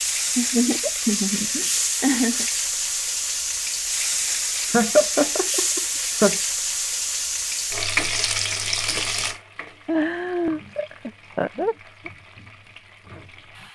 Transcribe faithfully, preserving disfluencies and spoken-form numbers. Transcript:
(no speech)